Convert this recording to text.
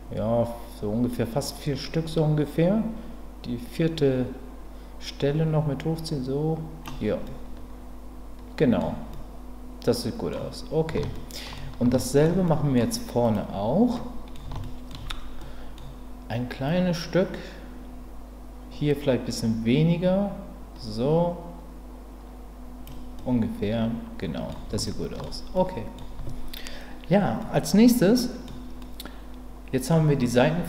Ja, so ungefähr fast 4 Stück so ungefähr. Die 4. Stelle noch mit hochziehen, so. Ja. Genau. Das sieht gut aus. Okay. Und dasselbe machen wir jetzt vorne auch. Ein kleines Stück. Hier vielleicht ein bisschen weniger. So. Ungefähr. Genau. Das sieht gut aus. Okay. Ja, als nächstes, jetzt haben wir die Seiten